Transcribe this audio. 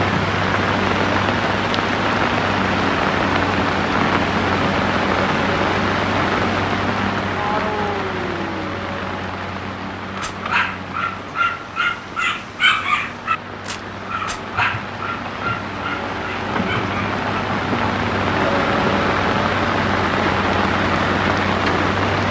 (no speech)